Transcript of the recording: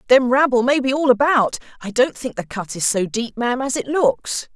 them rabble may be all about. I don't think the cut is so deep, ma'am, as it looks."